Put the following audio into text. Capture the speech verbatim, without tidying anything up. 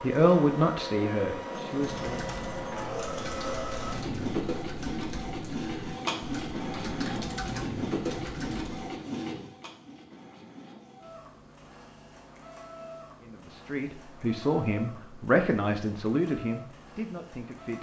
The Earl would not see her. She was talking. Of the street, who saw him, recognized and saluted him, did not think it fit